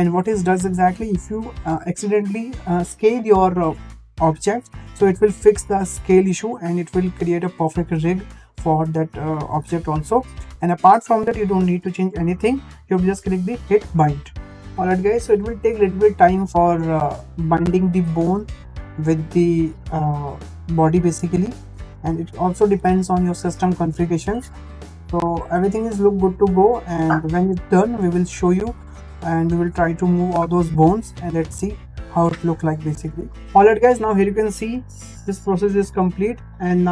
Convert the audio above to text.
And what it does exactly, if you accidentally scale your object, so it will fix the scale issue and it will create a perfect rig for that object also. And apart from that, you don't need to change anything. You just click the hit bind. Alright guys, so it will take a little bit time for binding the bone with the body basically, and it also depends on your system configurations. So everything is look good to go, and when it's done we will show you and we will try to move all those bones and let's see how it look like basically. Alright guys, now here you can see this process is complete, and now